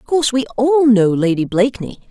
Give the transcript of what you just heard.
Of course, we all know Lady Blakeney.